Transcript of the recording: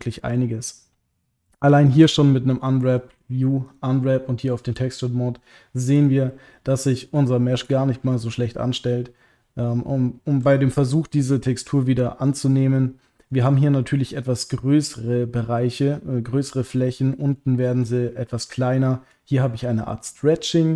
wirklich einiges. Allein hier schon mit einem Unwrap View, Unwrap und hier auf den Textured Mode sehen wir, dass sich unser Mesh gar nicht mal so schlecht anstellt. Um bei dem Versuch, diese Textur wieder anzunehmen, wir haben hier natürlich etwas größere Bereiche, größere Flächen. Unten werden sie etwas kleiner. Hier habe ich eine Art Stretching.